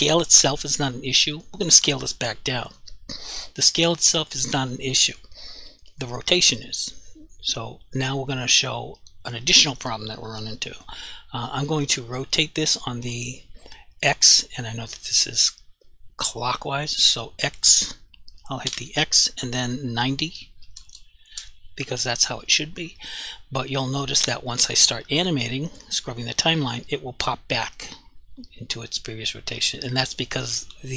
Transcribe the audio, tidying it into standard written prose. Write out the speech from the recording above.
scale itself is not an issue, we're going to scale this back down. The scale itself is not an issue. The rotation is. So now we're going to show an additional problem that we're running into. I'm going to rotate this on the X, and I know that this is clockwise, so X, I'll hit the X and then 90, because that's how it should be. But you'll notice that once I start animating, scrubbing the timeline, it will pop back into its previous rotation, and that's because